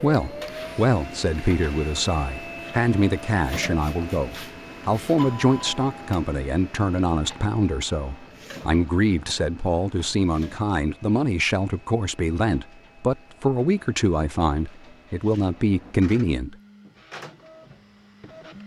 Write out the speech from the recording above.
"Well, well," said Peter with a sigh. "Hand me the cash and I will go. I'll form a joint stock company and turn an honest £1 or so." "I'm grieved," said Paul, "to seem unkind. The money shall of course be lent, but for a week or two I find it will not be convenient."